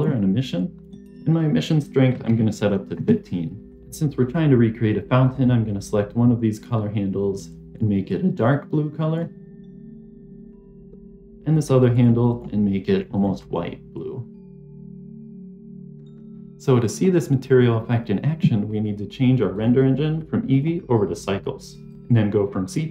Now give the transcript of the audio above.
and emission. And my emission strength, I'm going to set up to 15. Since we're trying to recreate a fountain, I'm going to select one of these color handles and make it a dark blue color. And this other handle and make it almost white blue. So to see this material effect in action, we need to change our render engine from Eevee over to Cycles, and then go from C